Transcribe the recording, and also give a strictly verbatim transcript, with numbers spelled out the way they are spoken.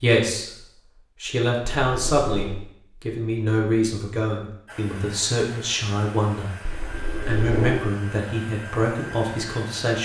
Yes, she left town suddenly, giving me no reason for going, with a certain shy wonder, and remembering that he had broken off his conversation